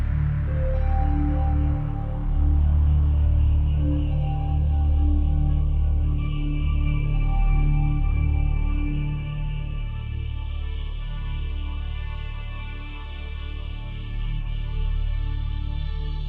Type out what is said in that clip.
(no speech)